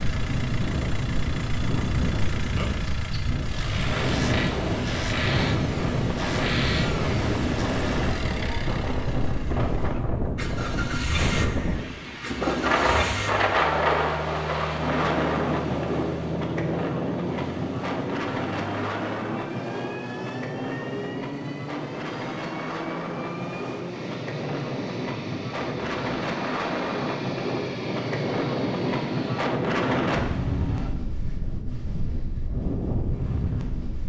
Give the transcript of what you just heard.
(no speech)